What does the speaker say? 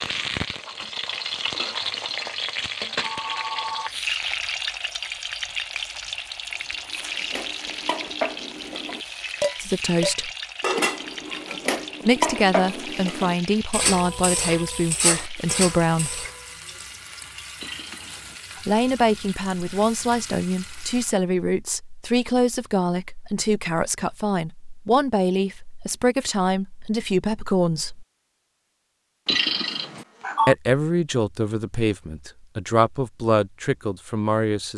Of toast. Mix together and fry in deep hot lard by the tablespoonful until brown. Lay in a baking pan with 1 sliced onion, 2 celery roots, 3 cloves of garlic and 2 carrots cut fine, 1 bay leaf, a sprig of thyme and a few peppercorns. At every jolt over the pavement, a drop of blood trickled from Marius'